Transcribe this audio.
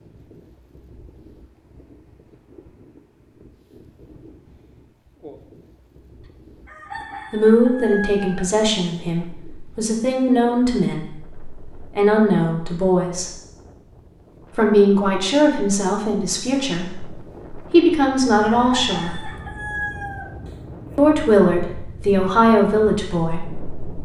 The mood that had taken possession of him was a thing known to men and unknown to boys. From being quite sure of himself and his future, he becomes not at all sure. Fort Willard, the Ohio village boy,